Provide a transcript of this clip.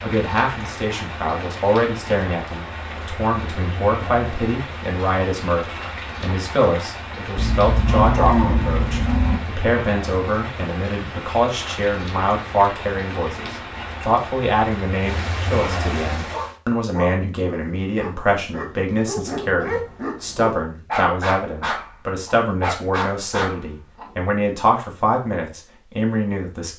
A good half of the station crowd was already staring at them, torn between horrified pity and riotous mirth, and Miss Phyllis, with her svelte jaw-dropping approach, the pair bent over and emitted a college cheer in loud, far-carrying voices, thoughtfully adding the name Phyllis to the end. Warren was a man who gave an immediate impression of bigness and security. Stubborn, that was evident, but his stubbornness wore no solidity, and when he had talked for 5 minutes, Amory knew that this